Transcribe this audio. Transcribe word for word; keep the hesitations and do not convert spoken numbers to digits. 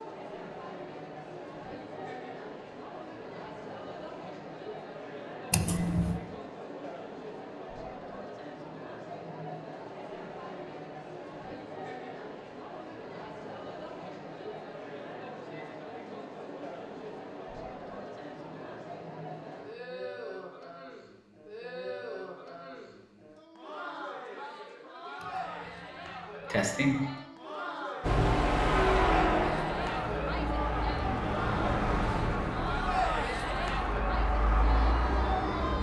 Testing.